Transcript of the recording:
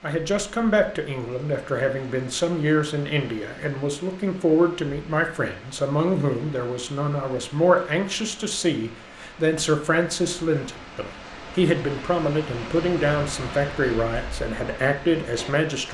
I had just come back to England after having been some years in India and was looking forward to meet my friends, among whom there was none I was more anxious to see than Sir Francis Linton. He had been prominent in putting down some factory riots and had acted as magistrate